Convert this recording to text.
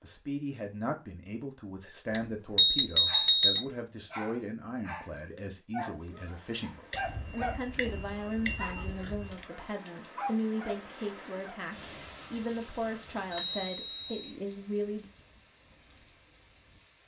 the Speedy had not been able to withstand the torpedo that would have destroyed an ironclad as easily as a fishing boat. In the country, the violins sounded in the room of the peasant. The newly baked cakes were attacked. Even the poorest child said, "It is really